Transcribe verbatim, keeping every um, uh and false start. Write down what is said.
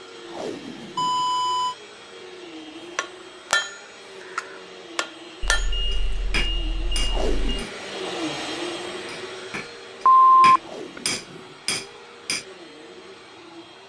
(no speech)